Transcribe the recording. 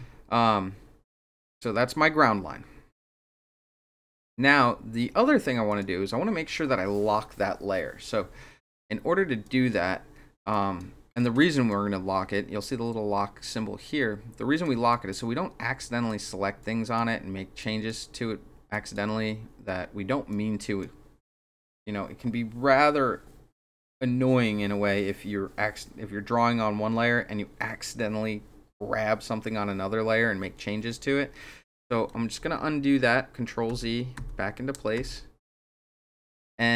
So that's my ground line. Now, the other thing I want to do is I want to make sure that I lock that layer. So in order to do that, and the reason we're going to lock it, you'll see the little lock symbol here. The reason we lock it is so we don't accidentally select things on it and make changes to it accidentally that we don't mean to. You know, it can be rather annoying in a way if you're drawing on one layer and you accidentally grab something on another layer and make changes to it. So I'm just going to undo that, Control Z, back into place.